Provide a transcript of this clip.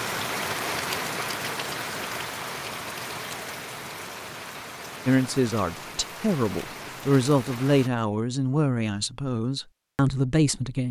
Appearances are terrible. The result of late hours and worry, I suppose. Down to the basement again.